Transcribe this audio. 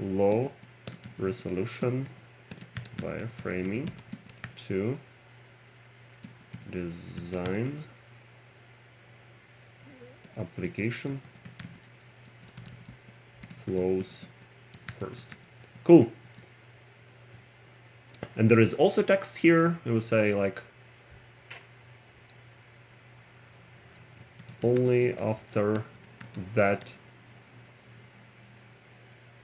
low resolution wireframing to design application flows first. Cool. And there is also text here. It will say like only after that